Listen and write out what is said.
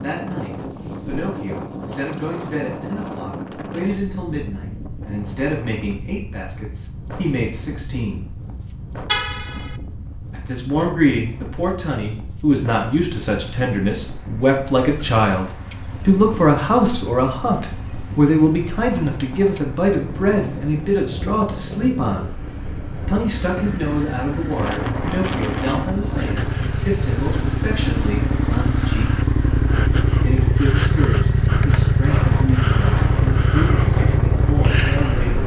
That night, Pinocchio, instead of going to bed at 10 o'clock, waited until midnight, and instead of making 8 baskets, he made 16. At this warm greeting the poor Tunny, who was not used to such tenderness, wept like a child. "To look for a house or a hut, where they will be kind enough to give us a bite of bread and a bit of straw to sleep on." Tunny stuck his nose out of the water, and Pinocchio knelt on the sand and kissed him most affectionately on his cheek. Getting a bit discouraged, his strength was leaving him, and his breathing was becoming more irregular.